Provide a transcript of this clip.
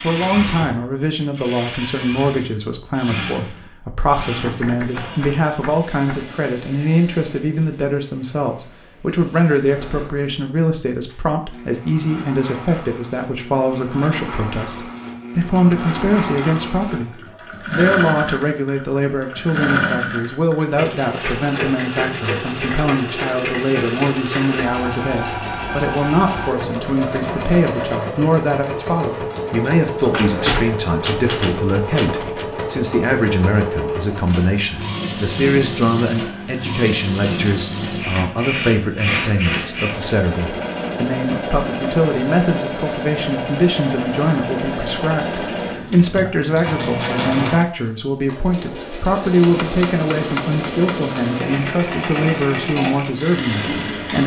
For a long time, a revision of the law concerning mortgages was clamored for. A process was demanded in behalf of all kinds of credit and in the interest of even the debtors themselves, which would render the expropriation of real estate as prompt, as easy, and as effective as that which follows a commercial protest. They formed a conspiracy against property. Their law to regulate the labor of children in factories will without doubt prevent the manufacturer from compelling the child to labor more than so many hours a day, but it will not force him to increase the pay of the child, nor that of its father. You may have thought these extreme types are difficult to locate, since the average American is a combination. The serious drama and education lectures are other favourite entertainments of the cerebral. In the name of public utility, methods of cultivation and conditions of enjoyment will be prescribed. Inspectors of agriculture and manufacturers will be appointed. Property will be taken away from unskillful hands and entrusted to laborers who are more deserving of it. And